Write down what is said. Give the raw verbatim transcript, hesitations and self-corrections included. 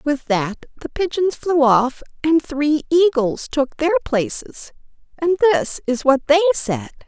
With that, the pigeons flew off, and three eagles took their places. And this is what they said.